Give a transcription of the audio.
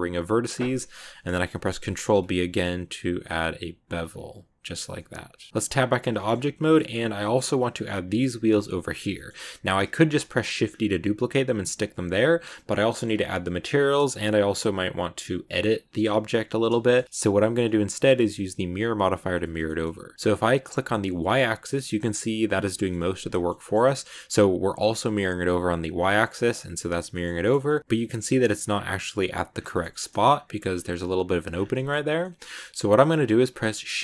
ring of vertices, and then I can press Control B again to add a bevel, just like that. Let's tab back into object mode, and I also want to add these wheels over here. Now I could just press Shift D to duplicate them and stick them there, but I also need to add the materials, and I also might want to edit the object a little bit. So what I'm going to do instead is use the mirror modifier to mirror it over. So if I click on the Y-axis, you can see that is doing most of the work for us. So we're also mirroring it over on the Y-axis, and so that's mirroring it over, but you can see that it's not actually at the correct spot because there's a little bit of an opening right there. So what I'm going to do is press Shift